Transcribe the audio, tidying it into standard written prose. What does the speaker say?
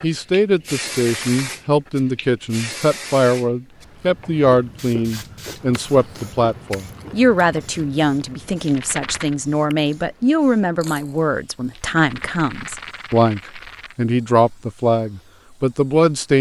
He stayed at the station, helped in the kitchen, cut firewood, kept the yard clean, and swept the platform. You're rather too young to be thinking of such things, Normay, but you'll remember my words when the time comes. Blank, and he dropped the flag, but the blood stained